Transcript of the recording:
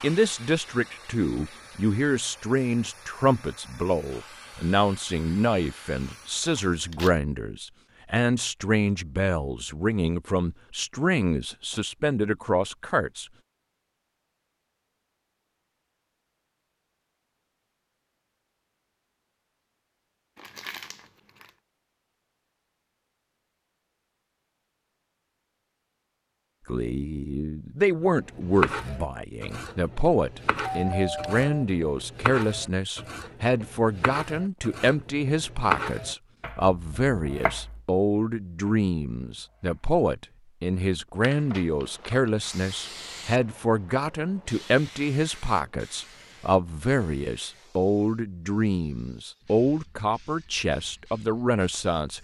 In this district, too, you hear strange trumpets blow, announcing knife and scissors grinders, and strange bells ringing from strings suspended across carts. They weren't worth buying. The poet, in his grandiose carelessness, had forgotten to empty his pockets of various old dreams. The poet, in his grandiose carelessness, had forgotten to empty his pockets of various old dreams. Old copper chest of the Renaissance,